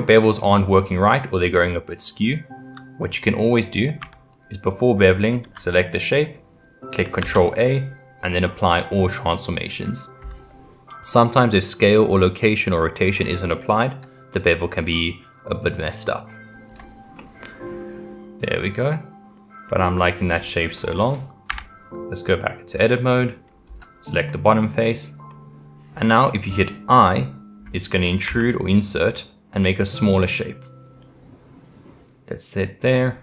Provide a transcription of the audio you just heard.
bevels aren't working right or they're going a bit skew, what you can always do is before beveling, select the shape, click Ctrl A, and then apply all transformations. Sometimes if scale or location or rotation isn't applied, the bevel can be a bit messed up. There we go. But I'm liking that shape so long. Let's go back into edit mode, select the bottom face. And now if you hit I, it's going to intrude or insert and make a smaller shape. Let's hit there.